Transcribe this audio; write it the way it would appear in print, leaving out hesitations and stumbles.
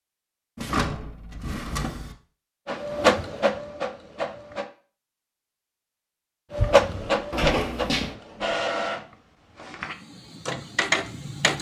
(no speech)